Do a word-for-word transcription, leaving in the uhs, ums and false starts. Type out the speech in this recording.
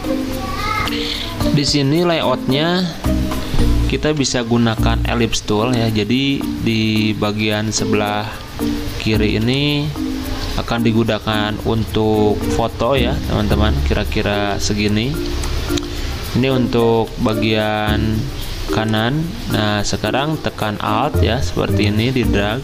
Di sini layoutnya kita bisa gunakan ellipse tool ya. Jadi di bagian sebelah kiri ini akan digunakan untuk foto ya teman-teman, kira-kira segini. Ini untuk bagian kanan. Nah sekarang tekan Alt ya, seperti ini, di drag.